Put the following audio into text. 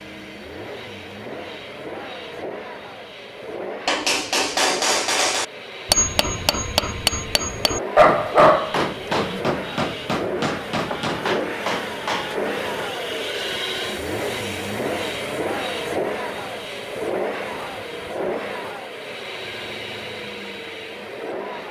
(no speech)